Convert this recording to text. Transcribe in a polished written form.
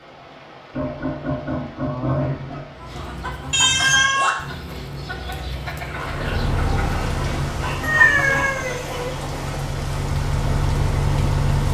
(no speech)